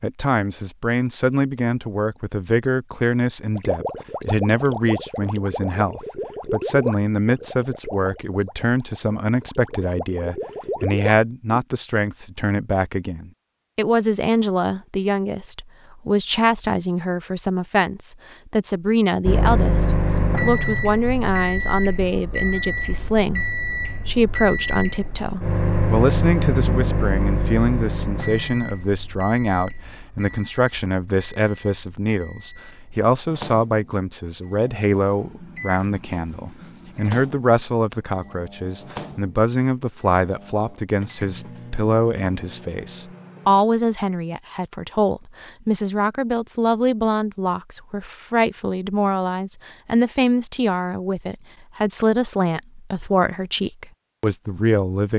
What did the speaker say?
At times, his brain suddenly began to work with a vigor, clearness, and depth it had never reached when he was in health. But suddenly, in the midst of its work, it would turn to some unexpected idea, and he had not the strength to turn it back again. It was as Angela, the youngest, was chastising her for some offense, that Sabrina, the eldest, looked with wondering eyes on the babe in the gypsy sling. She approached on tiptoe. While listening to this whispering and feeling the sensation of this drawing out and the construction of this edifice of needles, he also saw by glimpses a red halo round the candle, and heard the rustle of the cockroaches and the buzzing of the fly that flopped against his pillow and his face. All was as Henriette had foretold. Mrs. Rockerbilt's lovely blonde locks were frightfully demoralized, and the famous tiara with it had slid aslant athwart her cheek. Was the real living